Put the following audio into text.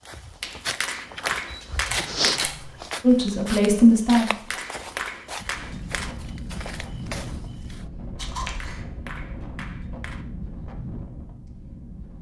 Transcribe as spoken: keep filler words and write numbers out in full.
Fruits are placed in the stack.